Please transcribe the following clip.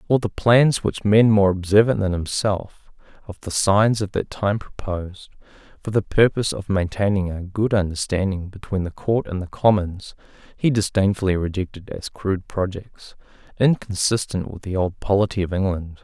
All the plans which men more observant than himself, of the signs of that time proposed, for the purpose of maintaining a good understanding between the court and the commons, he disdainfully rejected as crude projects, inconsistent with the old polity of England.